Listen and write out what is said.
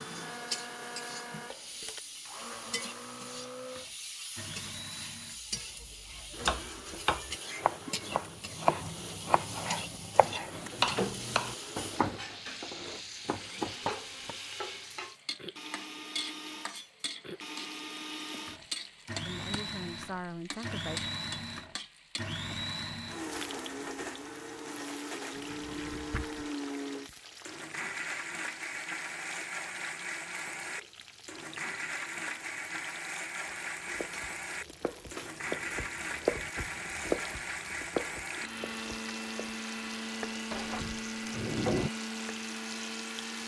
Sorrow and sacrifice.